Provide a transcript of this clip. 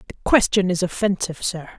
The question is offensive, sir.